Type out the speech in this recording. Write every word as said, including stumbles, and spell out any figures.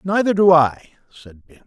"Neither do I," said Ben.